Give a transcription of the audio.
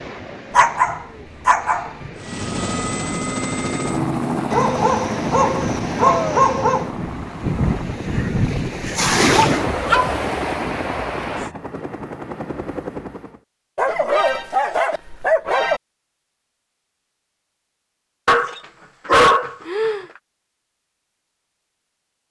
(no speech)